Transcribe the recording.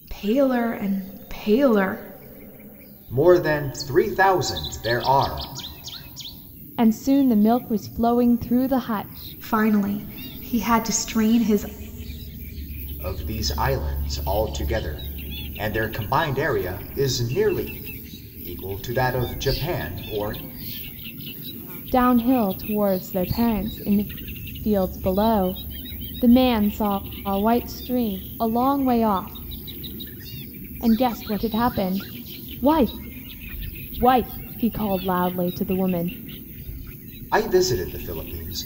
paler and paler. More than 3,000 there are. And soon the milk was flowing through the hut. Finally, he had to strain his... Of these islands all together, and their combined area is nearly equal to that of Japan, or... Downhill towards their parents in the fields below, the man saw a white stream a long way off, and guessed what had happened. "Wife! Wife!" he called loudly to the woman. I visited the Philippines